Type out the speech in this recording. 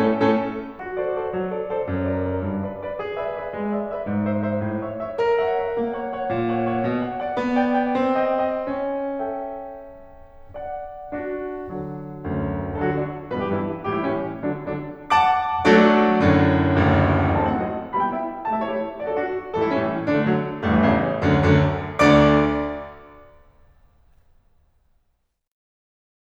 (no speech)